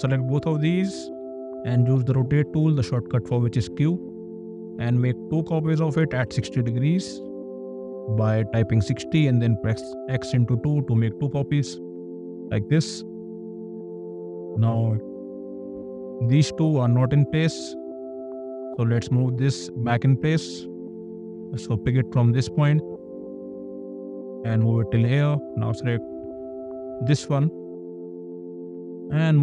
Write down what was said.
select both of these and use the rotate tool, the shortcut for which is Q, and make 2 copies of it at 60 degrees by typing 60 and then press X into 2 to make 2 copies like this. Now these two are not in place, so let's move this back in place. So pick it from this point and move it till here. Now select this one and